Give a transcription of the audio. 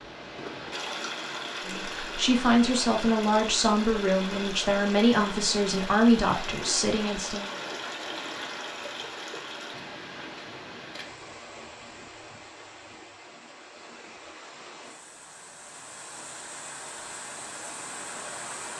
She finds herself in a large, somber room in which there are many officers and army doctors sitting and standing.